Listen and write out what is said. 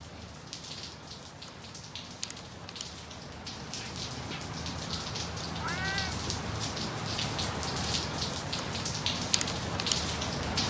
(no speech)